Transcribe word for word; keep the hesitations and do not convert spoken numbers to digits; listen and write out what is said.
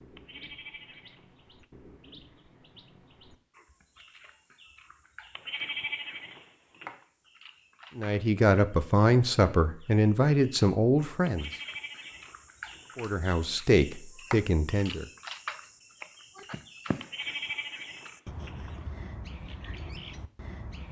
That night he got up a fine supper and invited some old friends. Porterhouse steak, thick and tender.